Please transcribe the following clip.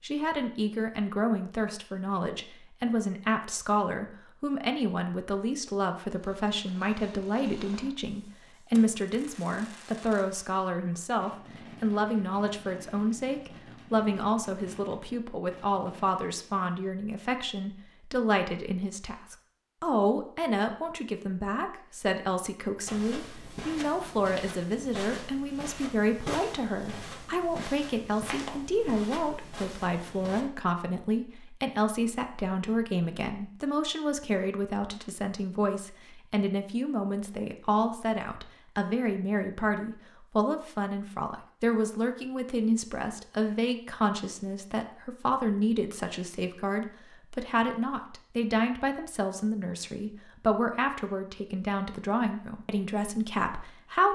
She had an eager and growing thirst for knowledge, and was an apt scholar, whom anyone with the least love for the profession might have delighted in teaching, and Mr. Dinsmore, a thorough scholar himself, and loving knowledge for its own sake, loving also his little pupil with all a father's fond yearning affection, delighted in his task. "Oh, Enna, won't you give them back?" said Elsie coaxingly. "You know Flora is a visitor, and we must be very polite to her." "I won't break it, Elsie, indeed I won't," replied Flora confidently, and Elsie sat down to her game again. The motion was carried without a dissenting voice, and in a few moments they all set out, a very merry party, full of fun and frolic. There was lurking within his breast a vague consciousness that her father needed such a safeguard, but had it not. They dined by themselves in the nursery, but were afterward taken down to the drawing-room. Getting dress and cap, "How